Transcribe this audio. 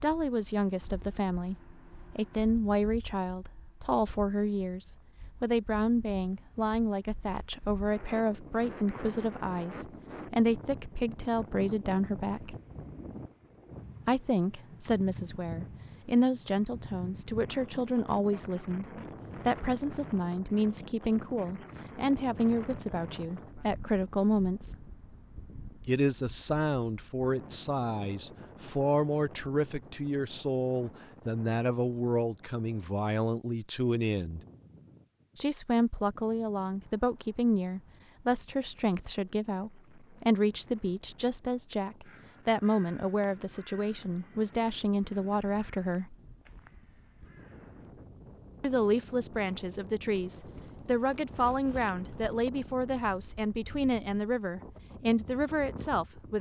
Dolly was youngest of the family, a thin, wiry child, tall for her years, with a brown bang lying like a thatch over a pair of bright, inquisitive eyes, and a thick pigtail braided down her back. "I think," said Mrs. Ware, in those gentle tones to which her children always listened, "that presence of mind means keeping cool, and having your wits about you at critical moments." It is a sound for its size far more terrific to your soul than that of a world coming violently to an end. She swam pluckily along, the boat keeping near, lest her strength should give out, and reached the beach just as Jack, that moment aware of the situation, was dashing into the water after her. Through the leafless branches of the trees, the rugged falling ground that lay before the house and between it and the river itself with